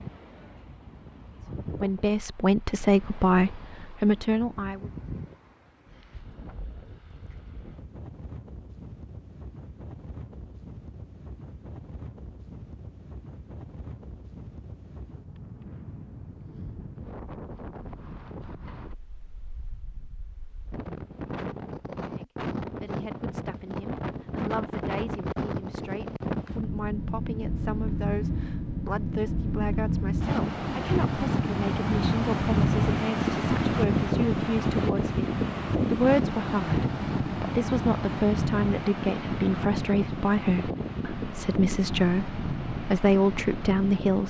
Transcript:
When Bess went to say goodbye, her maternal eye was that he had good stuff in him, and love for Daisy would keep him straight. I wouldn't mind popping at some of those bloodthirsty blackguards myself. I cannot possibly make admissions or promises in answer to such work as you have used towards me." The words were hard, but this was not the first time that Lydgate had been frustrated by her, said Mrs. Joe, as they all trooped down the hill